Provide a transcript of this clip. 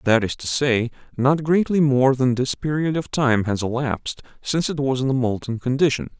That is to say, not greatly more than this period of time has elapsed since it was in a molten condition.